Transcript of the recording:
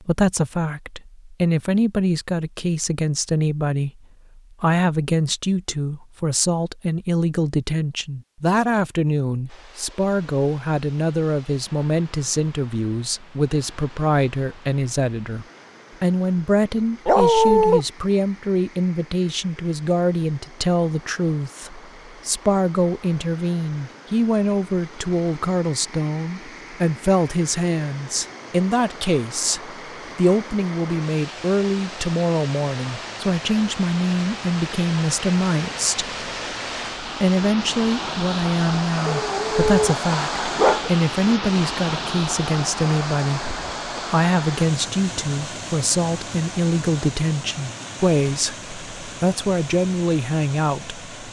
But that's a fact. And if anybody's got a case against anybody, I have against you two for assault and illegal detention. That afternoon, Spargo had another of his momentous interviews with his proprietor and his editor. And when Breton issued his peremptory invitation to his guardian to tell the truth, Spargo intervened. He went over to old Cardlestone and felt his hands. In that case, the opening will be made early tomorrow morning. So I changed my name and became Mr. Meist. And eventually what I am now. But that's a fact. And if anybody's got a case against anybody, I have against you two for assault and illegal detention. Ways. That's where I generally hang out.